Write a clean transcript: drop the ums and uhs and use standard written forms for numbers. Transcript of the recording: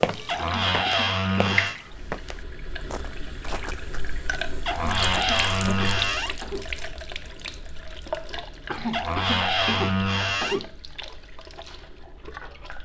(no speech)